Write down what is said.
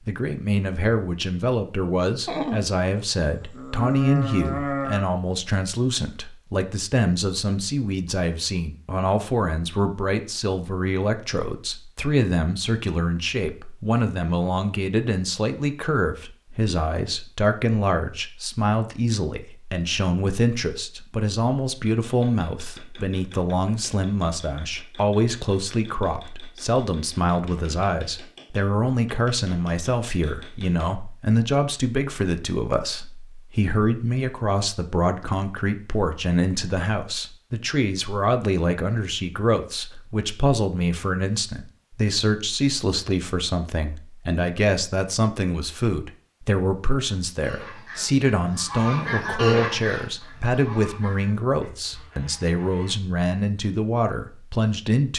The great mane of hair which enveloped her was, as I have said, tawny in hue and almost translucent, like the stems of some seaweeds I have seen. On all four ends were bright silvery electrodes, 3 of them circular in shape, 1 of them elongated and slightly curved. His eyes, dark and large, smiled easily and shone with interest, but his almost beautiful mouth, beneath the long slim mustache, always closely cropped, seldom smiled with his eyes. There are only Carson and myself here, you know, and the job's too big for the 2 of us. He hurried me across the broad concrete porch and into the house. The trees were oddly like undersea growths, which puzzled me for an instant. They searched ceaselessly for something, and I guessed that something was food. There were persons there, seated on stone or coral chairs, padded with marine growths. They rose and ran into the water, plunged into